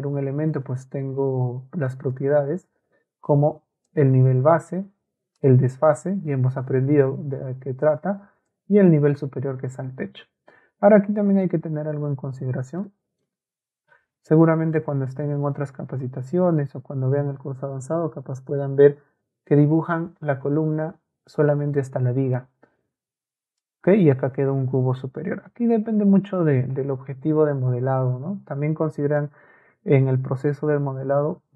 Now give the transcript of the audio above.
un elemento pues tengo las propiedades como el nivel base, el desfase, ya hemos aprendido de qué trata, y el nivel superior que es al techo. Ahora aquí también hay que tener algo en consideración. Seguramente cuando estén en otras capacitaciones o cuando vean el curso avanzado capaz puedan ver que dibujan la columna solamente hasta la viga. ¿Okay? Y acá queda un cubo superior. Aquí depende mucho del objetivo de modelado, ¿no? También consideran en el proceso del modelado